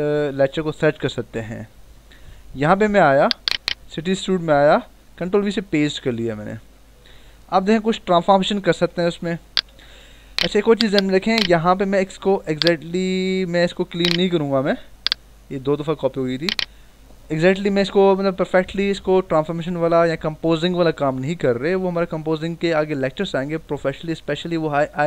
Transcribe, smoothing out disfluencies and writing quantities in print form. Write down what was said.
Lecture को search कर सकते हैं। यहाँ पे मैं आया, सिटी स्टूड में आया, कंट्रोल वी से पेस्ट कर लिया मैंने। अब देखें कुछ ट्रांसफॉर्मेशन कर सकते हैं उसमें। अच्छा, एक और चीज़ ध्यान में रखें, यहाँ पे मैं इसको एग्जैक्टली मैं इसको क्लीन नहीं करूँगा, मैं ये 2 दफ़ा कॉपी हुई थी। एग्जैक्टली मैं इसको मतलब परफेक्टली इसको ट्रांसफॉर्मेशन वाला या कंपोजिंग वाला काम नहीं कर रहे, वो हमारे कंपोजिंग के आगे लेक्चर्स आएंगे प्रोफेशनली, स्पेशली वो